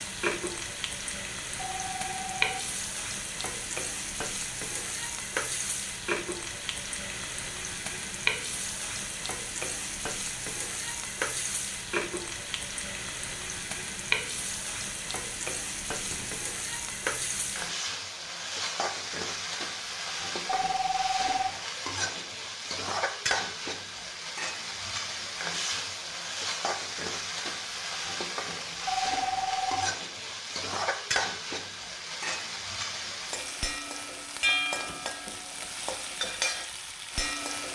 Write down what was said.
(no speech)